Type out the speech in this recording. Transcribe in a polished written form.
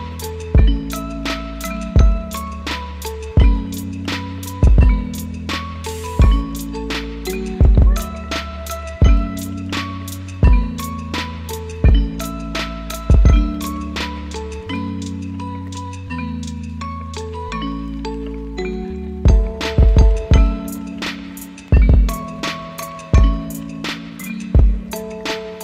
(no speech)